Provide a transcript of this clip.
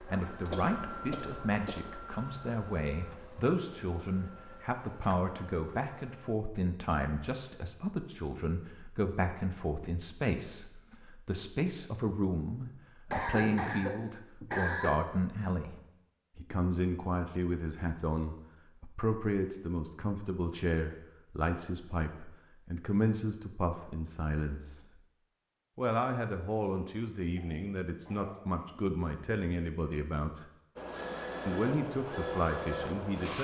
And if the right bit of magic comes their way, those children have the power to go back and forth in time, just as other children go back and forth in space. The space of a room, a playing field, or a garden alley. He comes in quietly with his hat on, appropriates the most comfortable chair, lights his pipe, and commences to puff in silence. Well, I had a haul on Tuesday evening that it's not much good my telling anybody about. And when he took the fly fishing, he determined